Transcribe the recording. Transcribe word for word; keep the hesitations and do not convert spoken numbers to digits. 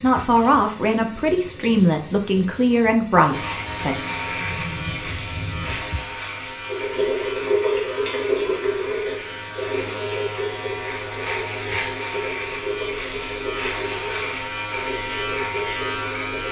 Not far off ran a pretty streamlet, looking clear and bright. But